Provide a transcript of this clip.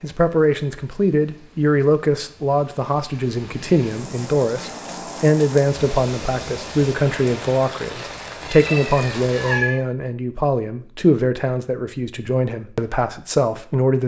His preparations completed, Eurylochus lodged the hostages in Cutinium, in Doris, and advanced upon Naupactus through the country of the Locrians, taking upon his way Orneon and Eupolium, 2 of their towns that refused to join him, the pass itself, in order that